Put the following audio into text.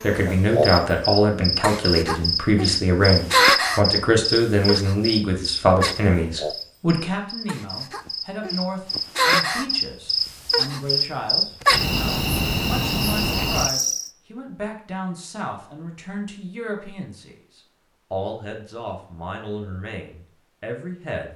There could be no doubt that all had been calculated and previously arranged. Monte Cristo then was in league with his father's enemies. Would Captain Nemo head up north and beach us on the British Isles? Much to my surprise, he went back down south and returned to European seas. All heads off, mine will remain. Every head